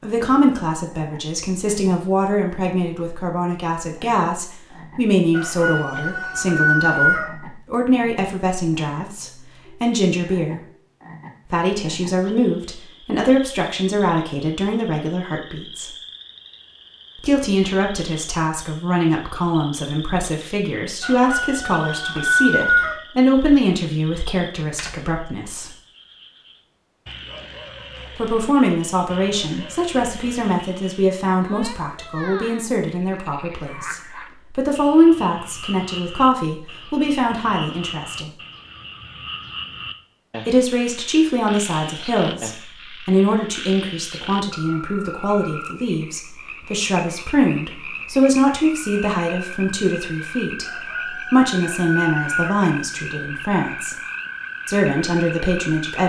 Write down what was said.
Of the common class of beverages consisting of water impregnated with carbonic acid gas, we may name soda water, single and double, ordinary effervescing draughts, and ginger beer. Fatty tissues are removed and other obstructions eradicated during the regular heartbeats. Guilty interrupted his task of running up columns of impressive figures to ask his callers to be seated and open the interview with characteristic abruptness. For performing this operation, such recipes or methods as we have found most practical will be inserted in their proper place. But the following facts connected with coffee will be found highly interesting. It is raised chiefly on the sides of hills, and in order to increase the quantity and improve the quality of the leaves, the shrub is pruned so as not to exceed the height of from 2 to 3 feet, much in the same manner as the vine is treated in France. Servant, under the patronage of